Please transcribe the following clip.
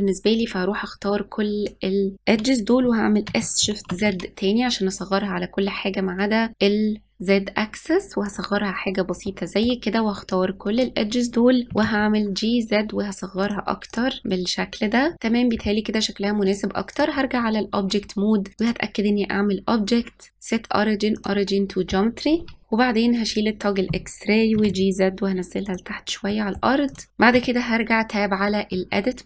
بالنسبه لي، فهروح اختار كل الادجز دول وهعمل اس شيفت زد تاني عشان اصغرها على كل حاجه ما عدا الزد اكسس، وهصغرها حاجه بسيطه زي كده، واختار كل الادجز دول وهعمل جي زد وهصغرها اكتر بالشكل ده. تمام، بيتهيألي كده شكلها مناسب اكتر. هرجع على الاوبجكت مود وهتاكد اني اعمل اوبجكت set origin to geometry، وبعدين هشيل التوجل اكس راي وجي زد وهنزلها لتحت شويه على الارض. بعد كده هرجع تاب على الاديت